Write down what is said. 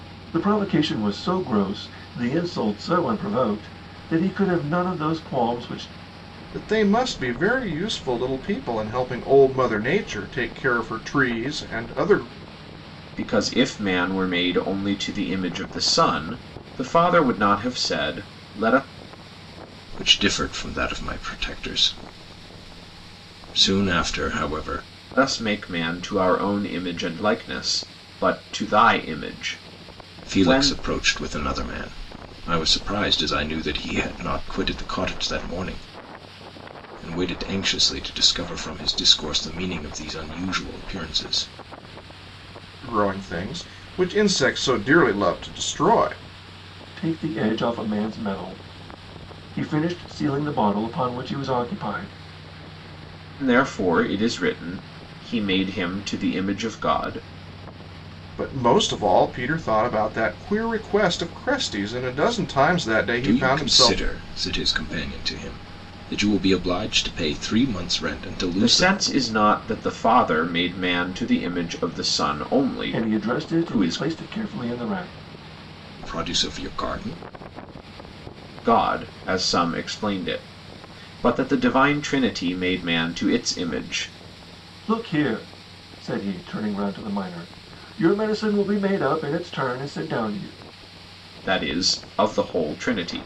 The provocation was so gross, the insult so unprovoked, that he could have none of those qualms which... But they must be very useful little people in helping Old Mother Nature take care of her trees and other... Because if man were made only to the image of the sun, the Father would not have said, "Let us..." which differed from that of my protectors. Soon after, however, "Let us make man to our own image and likeness, but to thy image." Felix approached with another man. I was surprised, as I knew that he had not quitted the cottage that morning, and waited anxiously to discover from his discourse the meaning of these unusual appearances. Growing things, which insects so dearly love to destroy. Take the edge off a man's metal. He finished sealing the bottle upon which he was occupied. Therefore it is written, "He made him to the image of God." But most of all, Peter thought about that queer request of Cresties, and a dozen times that day he found himself... "Do you consider," said his companion to him, "that you will be obliged to pay 3 months' rent until Lucifer..." The sense is not that the Father made man to the image of the Son only, and he addressed it and placed it carefully in the rack. "Produce of your garden?" God, as some explained it, but that the divine Trinity made man to its image. "Look here," said he, turning round to the miner. "Your medicine will be made up in its turn and sent down to you." That is, of the whole Trinity.